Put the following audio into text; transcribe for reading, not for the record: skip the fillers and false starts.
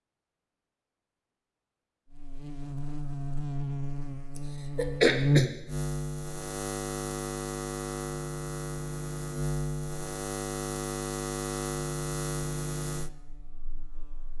(no speech)